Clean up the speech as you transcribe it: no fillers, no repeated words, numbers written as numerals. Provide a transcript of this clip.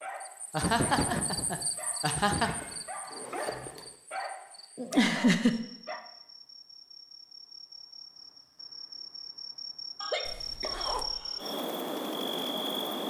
(no speech)